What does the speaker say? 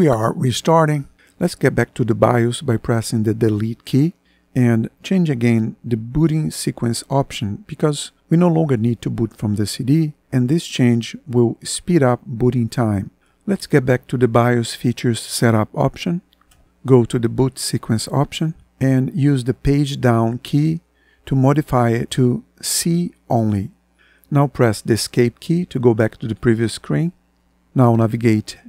We are restarting. Let's get back to the BIOS by pressing the delete key and change again the booting sequence option because we no longer need to boot from the CD, and this change will speed up booting time. Let's get back to the BIOS features setup option, go to the boot sequence option and use the page down key to modify it to C only. Now press the escape key to go back to the previous screen. Now navigate